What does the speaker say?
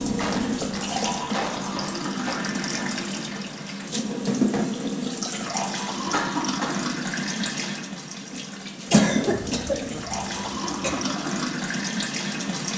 (no speech)